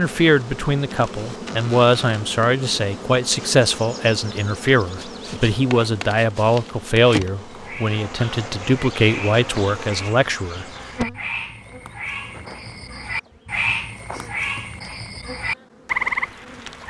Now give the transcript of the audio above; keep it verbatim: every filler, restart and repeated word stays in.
interfered between the couple and was, I am sorry to say, quite successful as an interferer, but he was a diabolical failure when he attempted to duplicate White's work as a lecturer.